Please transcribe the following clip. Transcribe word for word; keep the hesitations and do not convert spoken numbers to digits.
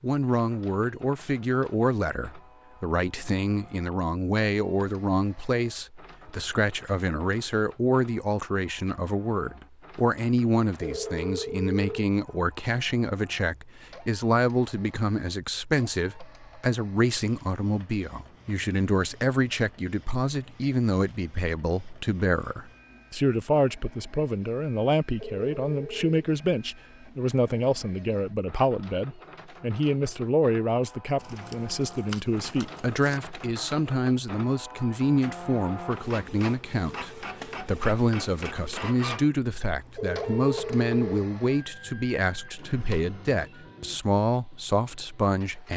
one wrong word or figure or letter, the right thing in the wrong way or the wrong place, the scratch of an eraser or the alteration of a word, or any one of these things in the making or cashing of a check is liable to become as expensive as a racing automobile. You should endorse every check you deposit, even though it be payable to bearer. Sieur Defarge put this provender and the lamp he carried on the shoemaker's bench. There was nothing else in the garret but a pallet bed, and he and Mister Lorry roused the captive and assisted him to his feet. A draft is sometimes the most convenient form for collecting an account. The prevalence of the custom is due to the fact that most men will wait to be asked to pay a debt. Small, soft sponge,